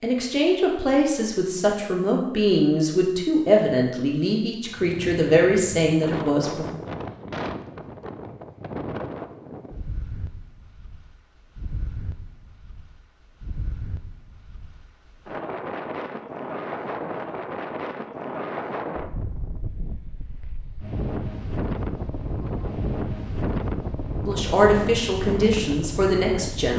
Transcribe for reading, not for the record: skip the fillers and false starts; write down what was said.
An exchange of places with such remote beings would too evidently leave each creature the very same that it was before. Artificial conditions for the next generation.